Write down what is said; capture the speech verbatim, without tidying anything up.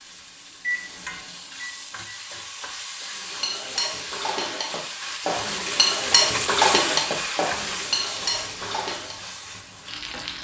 (no speech)